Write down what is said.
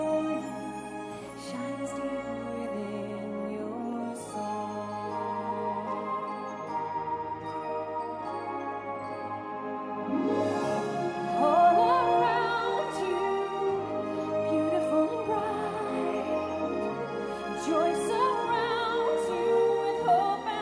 (no speech)